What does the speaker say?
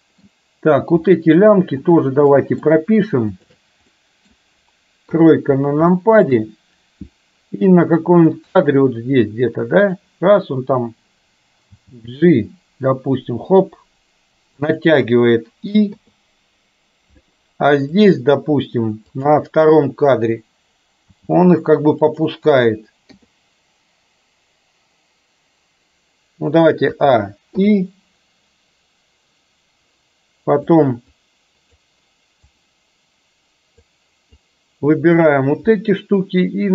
Так, вот эти лямки тоже давайте пропишем. Тройка на нампаде. И на каком-нибудь кадре вот здесь где-то, да? Раз он там G, допустим, хоп, натягивает И. А здесь, допустим, на втором кадре он их как бы попускает. Ну давайте А, И. Потом выбираем вот эти штуки и